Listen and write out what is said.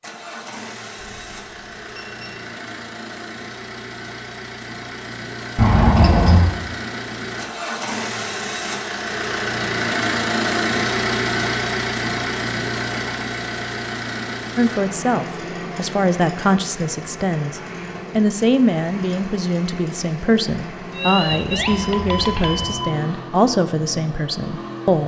And for itself, as far as that consciousness extends, and the same man being presumed to be the same person, I is easily here supposed to stand also for the same person, whole,